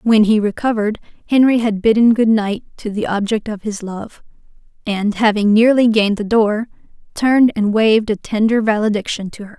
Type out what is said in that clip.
When he recovered, Henry had bidden good night to the object of his love, and, having nearly gained the door, turned and waved a tender valediction to her.